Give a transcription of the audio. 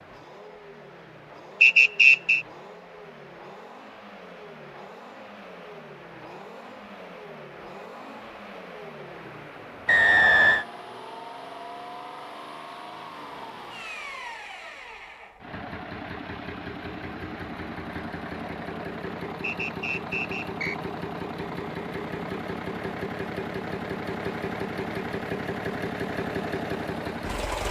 (no speech)